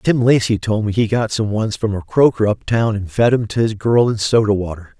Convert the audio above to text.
Tim Lacey told me he got some ones from a croaker uptown and fed them to his girl in soda water.